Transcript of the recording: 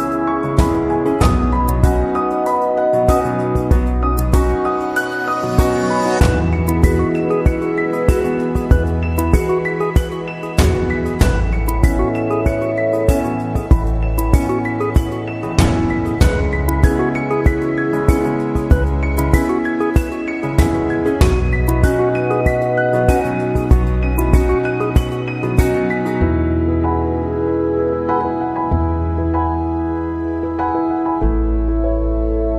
(no speech)